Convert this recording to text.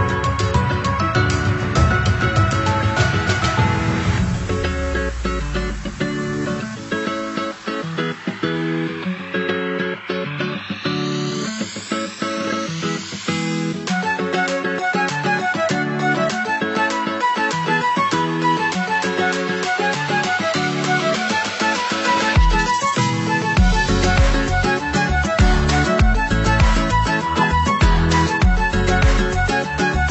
(no speech)